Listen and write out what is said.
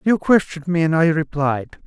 You questioned me and I replied.